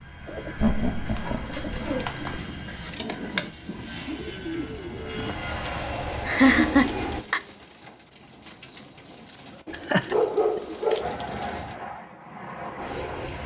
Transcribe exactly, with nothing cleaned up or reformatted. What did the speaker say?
(no speech)